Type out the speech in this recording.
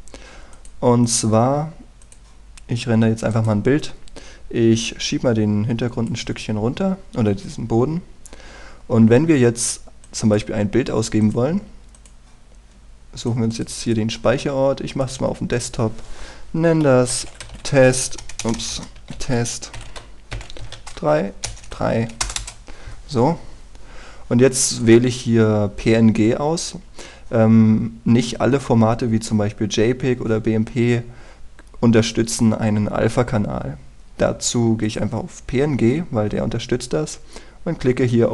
Und zwar, ich rendere jetzt einfach mal ein Bild. Ich schiebe mal den Hintergrund ein Stückchen runter, oder diesen Boden. Und wenn wir jetzt zum Beispiel ein Bild ausgeben wollen, suchen wir uns jetzt hier den Speicherort. Ich mache es mal auf dem Desktop, nenne das Test 3. So. Und jetzt wähle ich hier PNG aus. Nicht alle Formate wie zum Beispiel JPEG oder BMP unterstützen einen Alpha-Kanal. Dazu gehe ich einfach auf PNG, weil der unterstützt das, und klicke hier